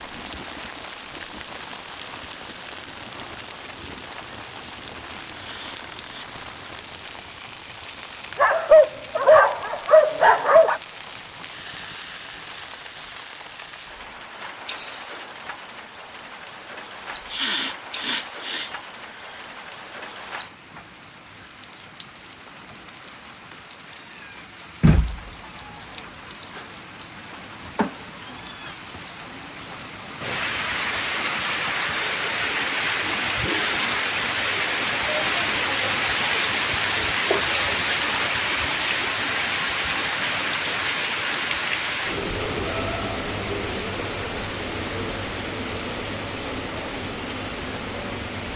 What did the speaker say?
(no speech)